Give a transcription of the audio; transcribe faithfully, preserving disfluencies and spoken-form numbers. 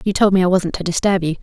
You told me I wasn't to disturb you.